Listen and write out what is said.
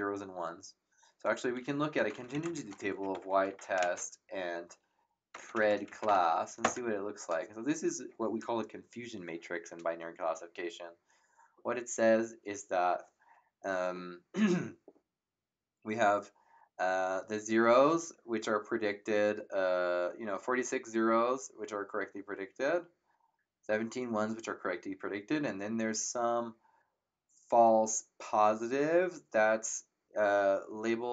zeros and ones. So actually we can look at a contingency table of y-test and pred class and see what it looks like. So this is what we call a confusion matrix in binary classification. What it says is that we have the zeros, which are predicted, 46 zeros, which are correctly predicted, 17 ones, which are correctly predicted, and then there's some false positives that's labeled